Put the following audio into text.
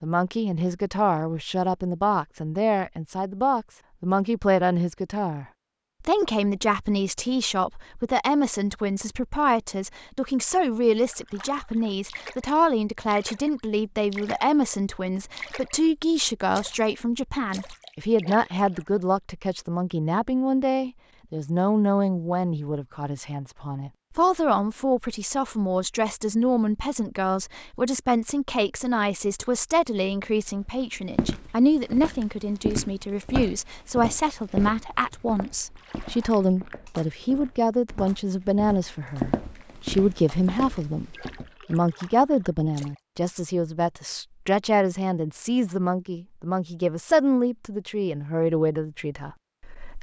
The monkey and his guitar were shut up in the box, and there, inside the box, the monkey played on his guitar. Then came the Japanese tea shop, with the Emerson twins as proprietors, looking so realistically Japanese that Arlene declared she didn't believe they were the Emerson twins, but 2 geisha girls straight from Japan. If he had not had the good luck to catch the monkey napping one day, there's no knowing when he would have caught his hands upon it. Farther on, 4 pretty sophomores dressed as Norman peasant girls were dispensing cakes and ices to a steadily increasing patronage. I knew that nothing could induce me to refuse, so I settled the matter at once. She told him that if he would gather the bunches of bananas for her, she would give him half of them. The monkey gathered the bananas. Just as he was about to stretch out his hand and seize the monkey gave a sudden leap to the tree and hurried away to the treetop.